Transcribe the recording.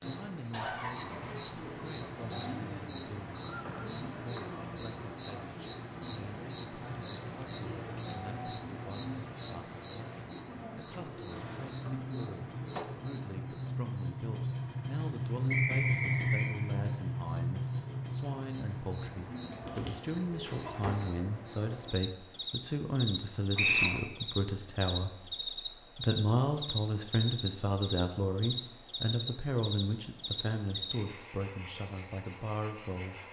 I'm the new state. Great quality strongly built, now the dwelling place of stable lads and hinds, swine and poultry. It was during the short time when, so to speak, the two owned the solidity of the Brutus Tower, that Miles told his friend of his father's outlawry, and of the peril in which the family stood, broken shutter like a bar of gold.